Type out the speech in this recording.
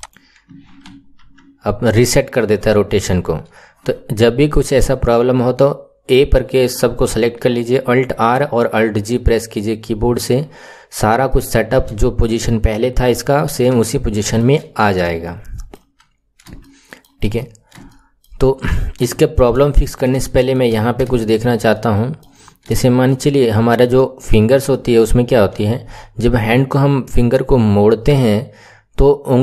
अब रीसेट कर देता है रोटेशन को। तो जब भी कुछ ऐसा प्रॉब्लम हो तो ए पर के सबको सेलेक्ट कर लीजिए, अल्ट आर और अल्ट जी प्रेस कीजिए कीबोर्ड से। सारा कुछ सेटअप जो पोजीशन पहले था इसका सेम उसी पोजीशन में आ जाएगा। ठीक है, तो इसके प्रॉब्लम फिक्स करने से पहले मैं यहाँ पे कुछ देखना चाहता हूँ। जैसे मान चलिए हमारा जो फिंगर्स होती है उसमें क्या होती है, जब हैंड को हम फिंगर को मोड़ते हैं तो